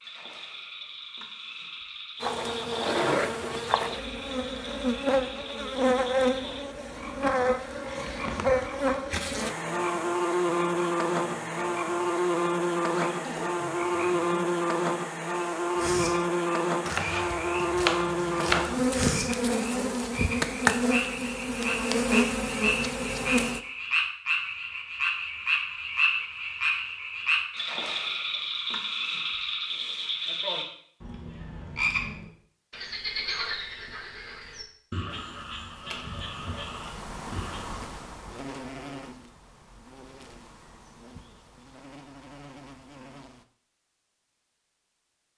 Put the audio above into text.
(no speech)